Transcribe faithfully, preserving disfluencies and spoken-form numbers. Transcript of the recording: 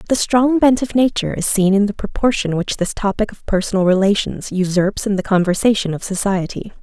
The strong bent of nature is seen in the proportion which this topic of personal relations usurps in the conversation of society.